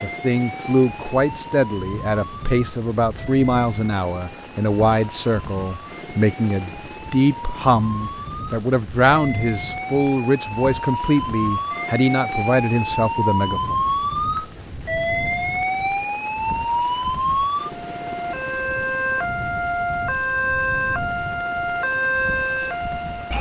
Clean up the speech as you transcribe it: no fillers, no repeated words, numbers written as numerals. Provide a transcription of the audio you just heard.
The thing flew quite steadily at a pace of about 3 miles an hour in a wide circle, making a deep hum that would have drowned his full, rich voice completely had he not provided himself with a megaphone.